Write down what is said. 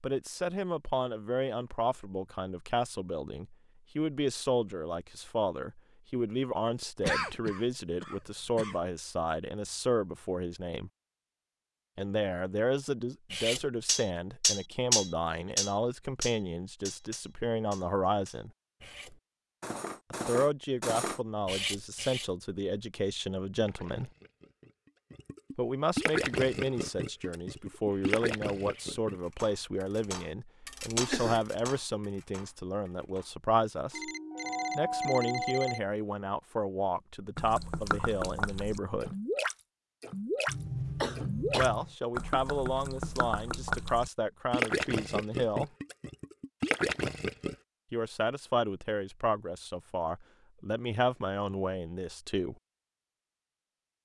but it set him upon a very unprofitable kind of castle building. He would be a soldier like his father. He would leave Arnstead to revisit it with the sword by his side and a Sir before his name. And there is a desert of sand and a camel dying and all his companions just disappearing on the horizon. A thorough geographical knowledge is essential to the education of a gentleman. But we must make a great many such journeys before we really know what sort of a place we are living in, and we shall have ever so many things to learn that will surprise us. Next morning, Hugh and Harry went out for a walk to the top of a hill in the neighborhood. Well, shall we travel along this line just across that crown of trees on the hill? You are satisfied with Harry's progress so far. Let me have my own way in this, too.